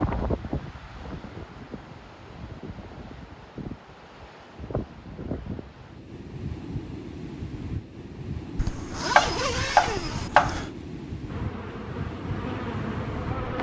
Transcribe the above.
(no speech)